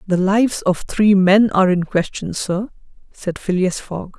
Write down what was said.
"The lives of 3 men are in question, sir," said Phileas Fogg.